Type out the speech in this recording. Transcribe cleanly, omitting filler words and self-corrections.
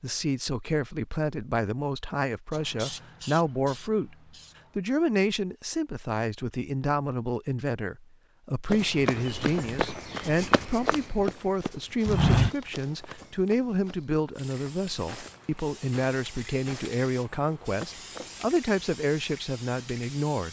The seed so carefully planted by the Most High of Prussia now bore fruit. The German nation sympathized with the indomitable inventor, appreciated his genius, and promptly poured forth a stream of subscriptions to enable him to build another vessel. In matters pertaining to aerial conquest, other types of airships have not been ignored.